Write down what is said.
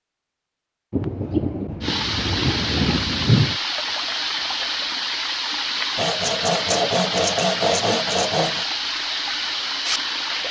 (no speech)